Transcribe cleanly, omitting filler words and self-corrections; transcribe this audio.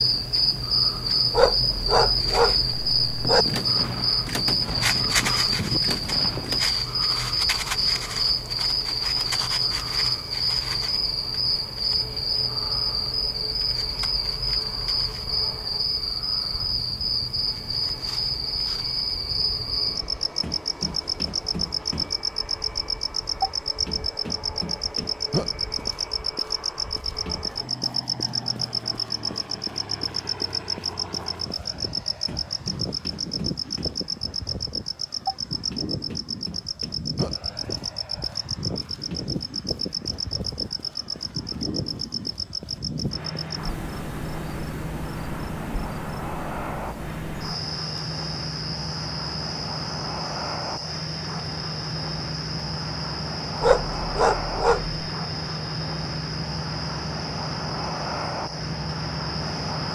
(no speech)